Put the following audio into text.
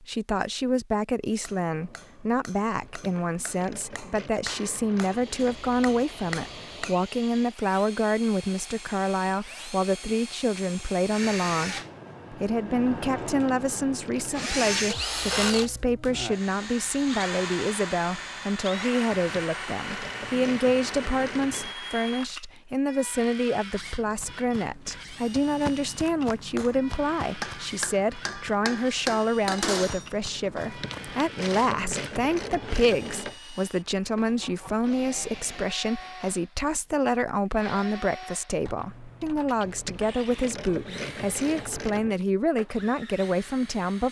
She thought she was back at East Lynne. Not back, in one sense, but that she seemed never to have gone away from it, walking in the flower garden with Mr. Carlyle while the 3 children played on the lawn. It had been Captain Levison's recent pleasure that the newspapers should not be seen by Lady Isabel until he had overlooked them. He engaged apartments, furnished, in the vicinity of the Place Grenette. "I do not understand what you would imply," she said, drawing her shawl around her with a fresh shiver. "At last, thank the pigs," was the gentleman's euphonious expression as he tossed the letter open on the breakfast table, putting the logs together with his boot, as he explained that he really could not get away from town